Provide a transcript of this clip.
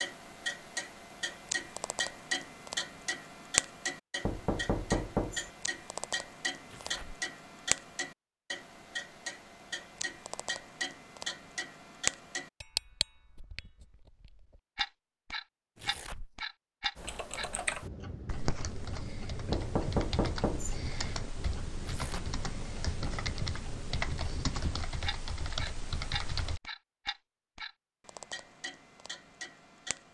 (no speech)